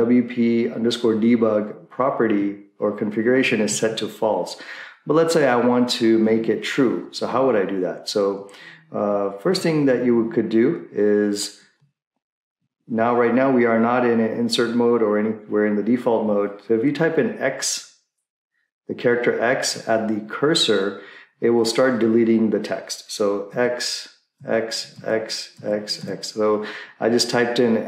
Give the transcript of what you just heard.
wp_debug property or configuration is set to false. But let's say I want to make it true. So how would I do that? So first thing that you could do is, right now we are not in an insert mode or we're in the default mode. So if you type in X, the character X at the cursor, it will start deleting the text. So X, X, X, X, X. So I just typed in